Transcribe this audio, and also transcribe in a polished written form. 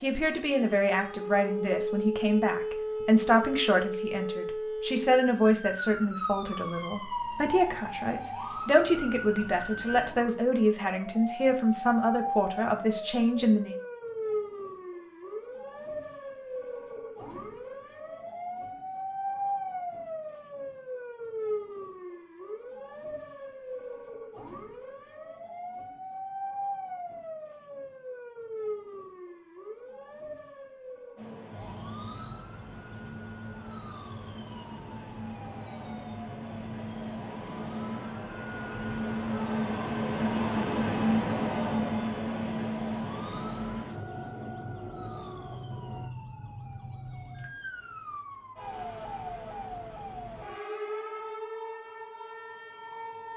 He appeared to be in the very act of writing this when he came back, and stopping short as he entered, she said in a voice that certainly faltered a little, "My dear Cartwright, don't you think it would be better to let those odious Harringtons hear from some other quarter of this change in the name?"